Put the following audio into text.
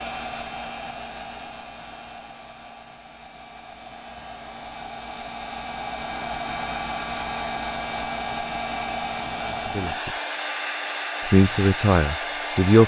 Compatibility. Move to retire with your